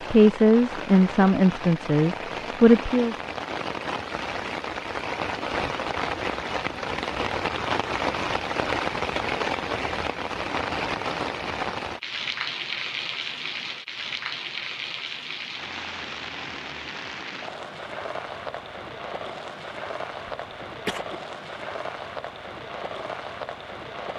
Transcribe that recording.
Cases, in some instances, would appeal